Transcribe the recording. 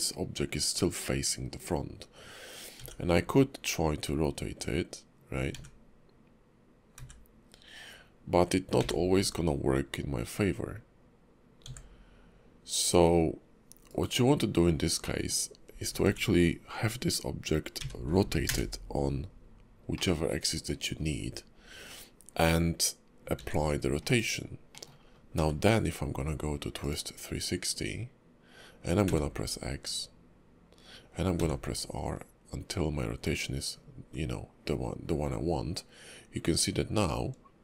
this object is still facing the front. And I could try to rotate it, right? But it's not always gonna work in my favor. So what you want to do in this case is to actually have this object rotated on whichever axis that you need and apply the rotation. Now then, if I'm gonna go to twist 360 and I'm gonna press X and I'm gonna press R until my rotation is, you know, the one I want, you can see that now